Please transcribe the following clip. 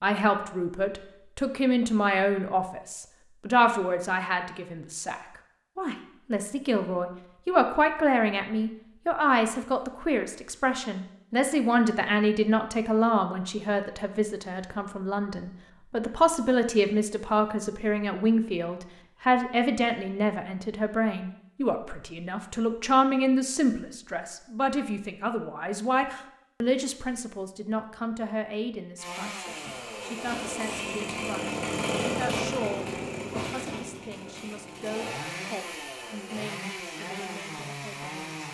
I helped Rupert, took him into my own office, but afterwards I had to give him the sack." "Why, Leslie Gilroy, you are quite glaring at me. Your eyes have got the queerest expression." Leslie wondered that Annie did not take alarm when she heard that her visitor had come from London, but the possibility of Mr. Parker's appearing at Wingfield had evidently never entered her brain. "You are pretty enough to look charming in the simplest dress, but if you think otherwise, why—" Religious principles did not come to her aid in this crisis. She felt a sense of being crushed. She felt sure that because of this thing she must go, talk, and remain